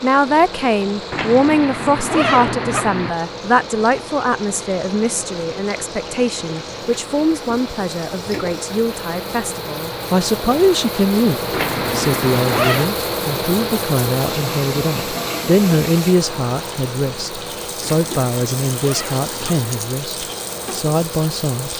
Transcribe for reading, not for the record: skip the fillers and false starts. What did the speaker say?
Now there came, warming the frosty heart of December, that delightful atmosphere of mystery and expectation which forms one pleasure of the great Yuletide festival. "I suppose you can look," said the old woman, and pulled the comb out and held it up. Then her envious heart had rest, so far as an envious heart can have rest. Side by side,